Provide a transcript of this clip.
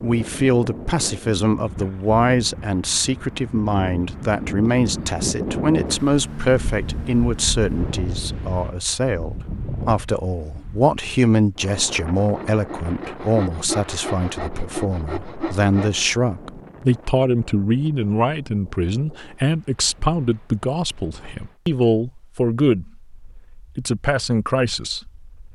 We feel the pacifism of the wise and secretive mind that remains tacit when its most perfect inward certainties are assailed. After all, what human gesture more eloquent or more satisfying to the performer than the shrug? They taught him to read and write in prison and expounded the gospel to him. Evil for good. It's a passing crisis.